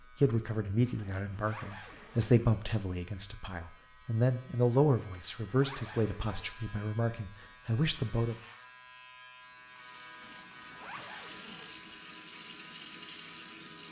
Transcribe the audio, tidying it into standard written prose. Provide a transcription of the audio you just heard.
He had recovered immediately on embarking, as they bumped heavily against a pile, and then, in a lower voice, reversed his late apostrophe by remarking, "I wish the boat..."